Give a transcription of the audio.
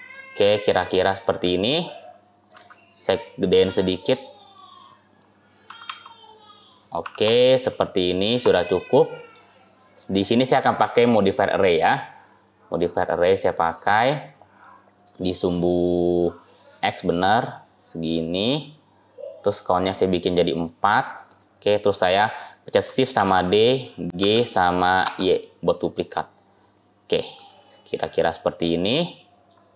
Oke, kira-kira seperti ini. Saya gedein sedikit. Oke, seperti ini sudah cukup. Di sini saya akan pakai modifier array ya. Modifier array saya pakai di sumbu X benar segini. Terus countnya saya bikin jadi 4. Oke, terus saya pencet shift sama D, G sama Y buat duplikat. Oke, kira-kira seperti ini.